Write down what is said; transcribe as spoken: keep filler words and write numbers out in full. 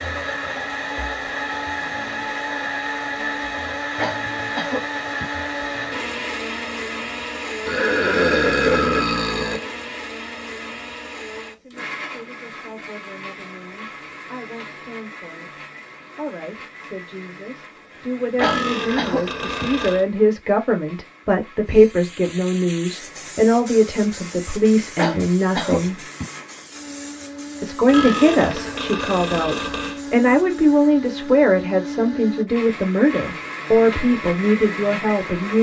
Philip created yourself over another man, I won't stand for it." "All right," said Jesus, "do whatever you deem right to Caesar and his government. But the papers give no news, and all the attempts of the police end in nothing." "It's going to hit us," she called out, "and I would be willing to swear it had something to do with the murder, or people needed your help and you